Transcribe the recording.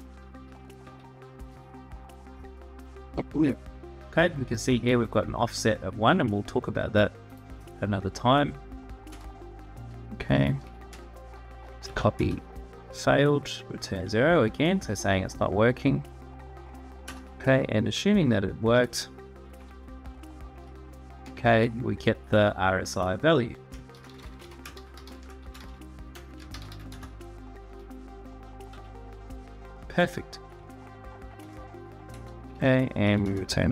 Okay, we can see here we've got an offset of 1, and we'll talk about that another time. Okay, copy failed, return 0 again, so saying it's not working. Okay, and assuming that it worked, okay, we get the RSI value. Perfect. Okay, and we return